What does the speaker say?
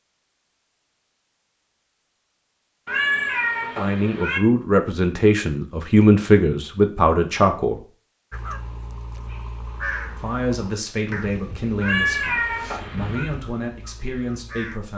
Tiny of rude representation of human figures with powdered charcoal. Fires of this fatal day were kindling in the sky. Marie Antoinette experienced a profound